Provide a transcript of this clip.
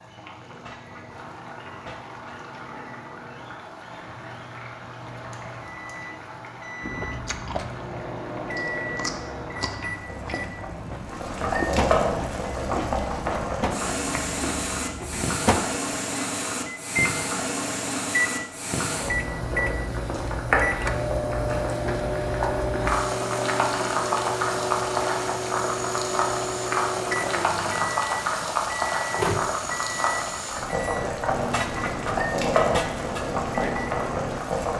(no speech)